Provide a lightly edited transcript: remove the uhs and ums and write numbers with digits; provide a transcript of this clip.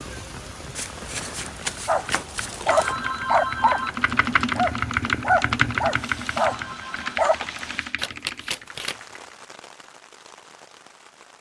(no speech)